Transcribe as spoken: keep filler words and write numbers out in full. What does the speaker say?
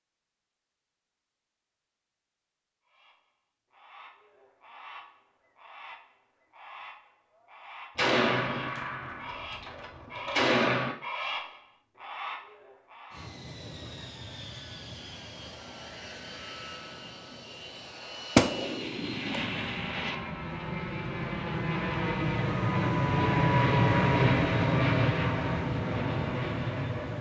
(no speech)